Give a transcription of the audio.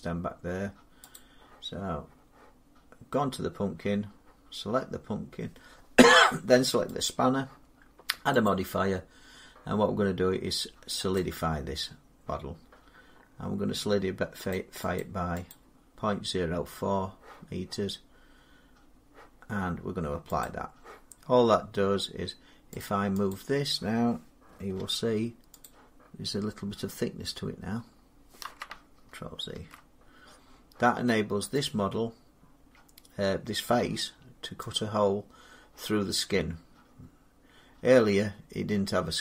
stand back there. So gone to the pumpkin, select the pumpkin, then select the spanner, add a modifier, and what we're going to do is solidify this model, and we're going to solidify it by 0.04 meters, and we're going to apply that. All that does is, if I move this now, you will see there's a little bit of thickness to it now. Control Z. That enables this model, this face, to cut a hole through the skin. Earlier it didn't have